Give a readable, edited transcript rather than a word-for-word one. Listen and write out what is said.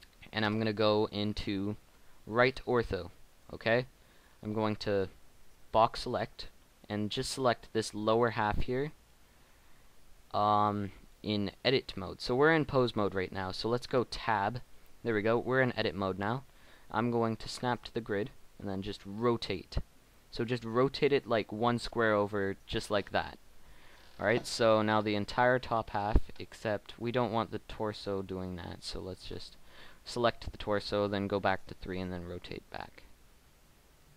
and I'm going to go into right ortho. Okay, I'm going to box select and just select this lower half here in edit mode. So we're in pose mode right now, so let's go tab. There we go, we're in edit mode now. I'm going to snap to the grid and then just rotate. So just rotate it like 1 square over, just like that. Alright, so now the entire top half, except we don't want the torso doing that, so let's just select the torso, then go back to 3 and then rotate back.